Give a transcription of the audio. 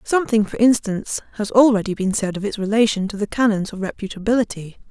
Something, for instance, has already been said of its relation to the canons of reputability.